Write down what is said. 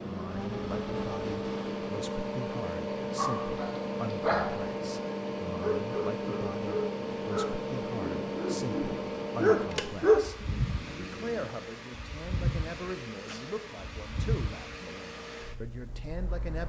But the body was quickly hard, simple, uncomplex. The mind, like the body, was quickly hard, simple, uncomplex. "Declare, Hubbard, you're tanned like an aboriginal, and you look like one, too," laughed Malone. "But you're tanned like an aboriginal."